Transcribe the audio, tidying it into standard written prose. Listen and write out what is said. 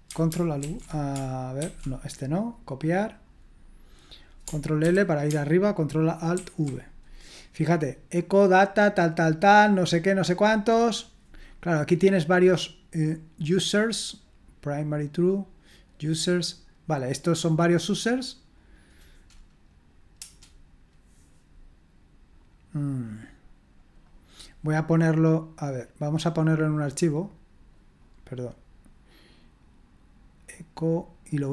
Control L, a ver, no, este no, copiar. Control L para ir arriba, control Alt V. Fíjate, eco, data, tal, no sé qué, no sé cuántos. Claro, aquí tienes varios users, primary true, users. Vale, estos son varios users. Voy a ponerlo, a ver, vamos a ponerlo en un archivo. Perdón. Eco y lo